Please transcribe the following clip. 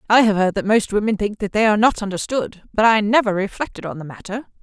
I have heard that most women think that they are not understood, but I never reflected on the matter.